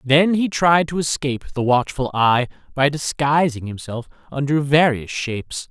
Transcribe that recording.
Then he tried to escape the watchful eye by disguising himself under various shapes.